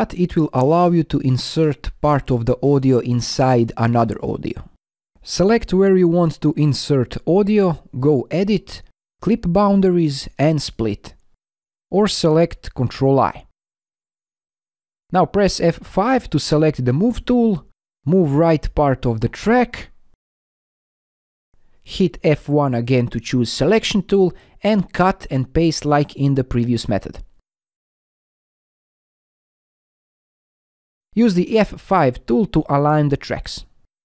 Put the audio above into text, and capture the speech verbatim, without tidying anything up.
it will allow you to insert part of the audio inside another audio. Select where you want to insert audio, go Edit, Clip Boundaries and Split, or select Control I. Now press F five to select the Move tool, move right part of the track, hit F one again to choose Selection tool, and cut and paste like in the previous method. Use the F five tool to align the tracks.